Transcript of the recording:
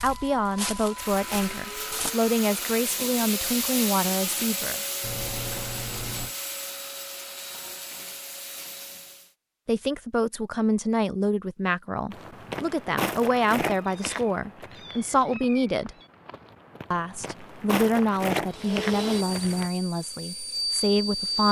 Out beyond, the boats were at anchor, floating as gracefully on the twinkling water as zebra. They think the boats will come in tonight loaded with mackerel. Look at them, away out there by the score. And salt will be needed. Last, the bitter knowledge that he had never loved Marian Leslie, save with a fond